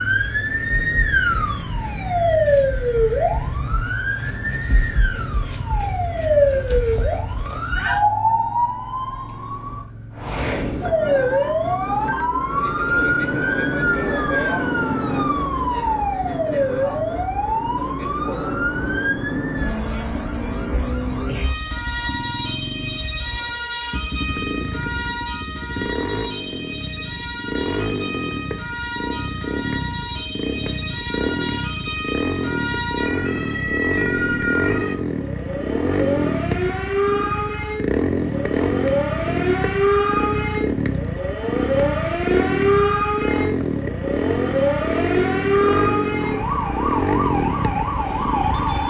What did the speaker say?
(no speech)